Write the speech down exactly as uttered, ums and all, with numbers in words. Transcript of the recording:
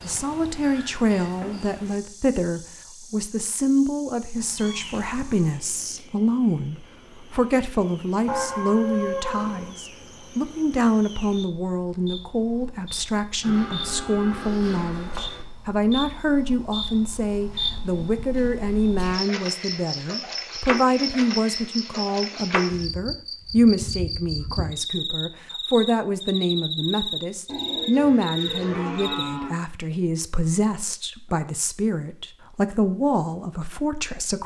The solitary trail that led thither was the symbol of his search for happiness, alone, forgetful of life's lowlier ties, looking down upon the world in the cold abstraction of scornful knowledge. Have I not heard you often say, the wickeder any man was the better, provided he was what you call a believer? You mistake me, cries Cooper, for that was the name of the Methodist. No man can be wicked after he is possessed by the Spirit, like the wall of a fortress across